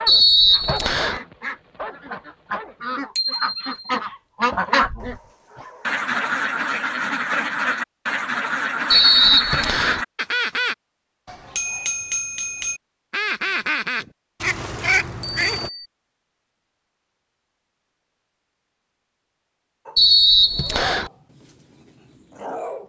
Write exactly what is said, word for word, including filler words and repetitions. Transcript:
(no speech)